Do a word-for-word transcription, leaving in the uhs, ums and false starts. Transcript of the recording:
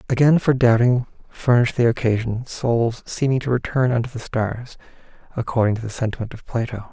Again, for doubting, furnish the occasion, souls seeming to return unto the stars, according to the sentiment of Plato.